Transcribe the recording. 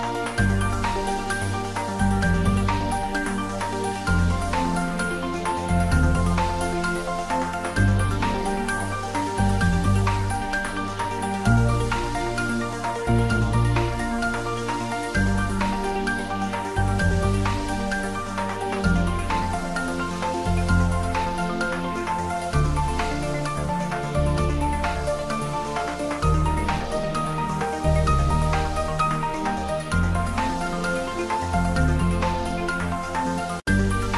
(no speech)